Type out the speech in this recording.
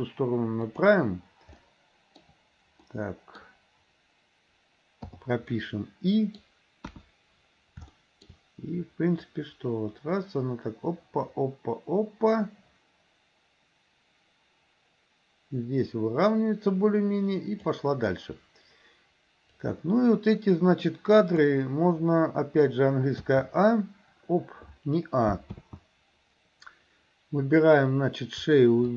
в ту сторону направим. Так. Пропишем И в принципе что? Вот раз, оно так опа. Здесь выравнивается более-менее и пошла дальше. Так, ну и вот эти, значит, кадры можно, опять же, английское А. Не А. Выбираем, значит, шею.